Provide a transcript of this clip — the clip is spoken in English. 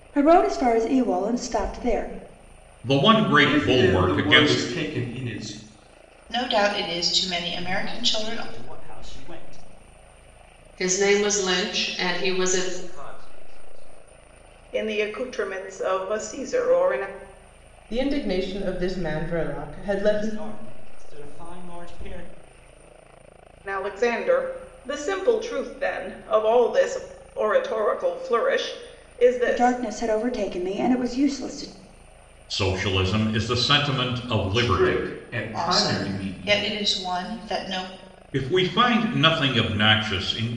I rode as far as Ewell and stopped there. The one great bulwark against... taken in its... No doubt it is to many American children of the what house she went. His name was Lynch, and he was in the accoutrements of a Caesar or in a... The indignation of this man Verloc had led his arm stood a fine large pyramid. Alexander, the simple truth then of all this oratorical flourish is this. The darkness had overtaken me, and it was useless to... Socialism is the sentiment of liberty. And awesome. Yet it is one that no... If we find nothing obnoxious in